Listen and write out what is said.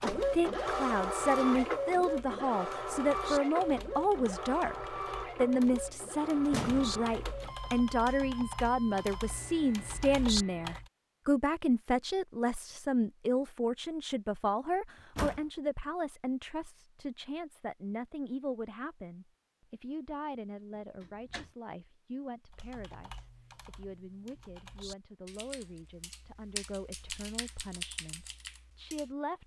A thick cloud suddenly filled the hall so that for a moment all was dark. Then the mist suddenly grew bright, and Daughter Eden's godmother was seen standing there. Go back and fetch it, lest some ill fortune should befall her, or enter the palace and trust to chance that nothing evil would happen. If you died and had led a righteous life, you went to paradise. If you had been wicked, you went to the lower regions to undergo eternal punishment. She had left